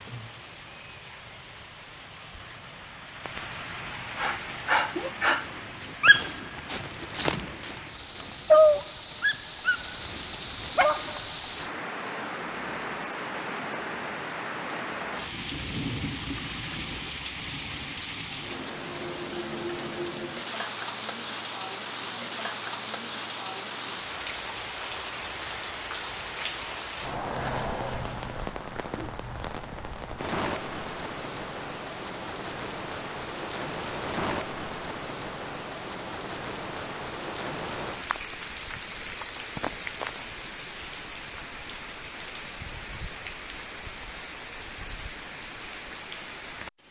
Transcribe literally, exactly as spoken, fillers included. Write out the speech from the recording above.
(no speech)